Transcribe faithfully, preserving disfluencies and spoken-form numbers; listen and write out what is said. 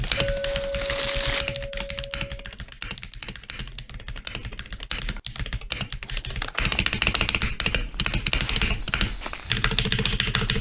(no speech)